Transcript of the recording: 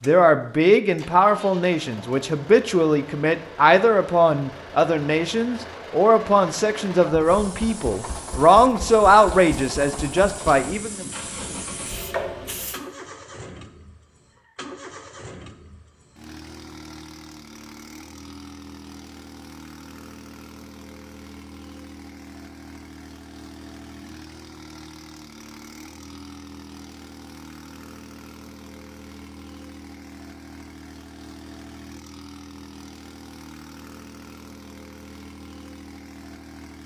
There are big and powerful nations which habitually commit either upon other nations or upon sections of their own people wrongs so outrageous as to justify even the...